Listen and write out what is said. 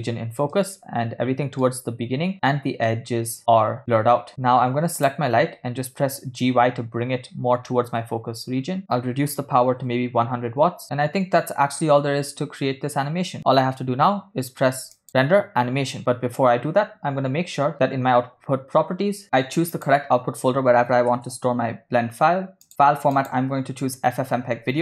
in focus and everything towards the beginning and the edges are blurred out. Now I'm going to select my light and just press GY to bring it more towards my focus region. I'll reduce the power to maybe 100 watts. And I think that's actually all there is to create this animation. All I have to do now is press render animation. But before I do that, I'm going to make sure that in my output properties, I choose the correct output folder wherever I want to store my blend file. File format, I'm going to choose FFmpeg video.